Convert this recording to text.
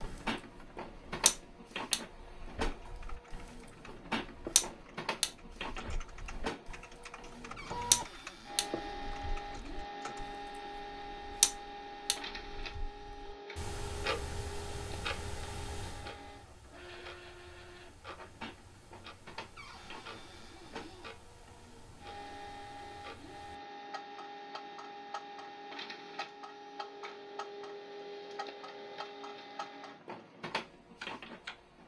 (no speech)